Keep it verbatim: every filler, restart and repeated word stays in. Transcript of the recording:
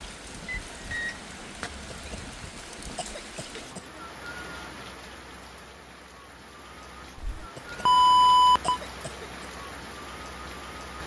(no speech)